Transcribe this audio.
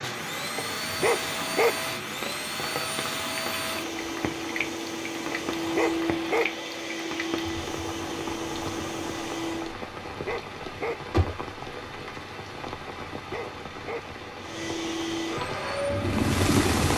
(no speech)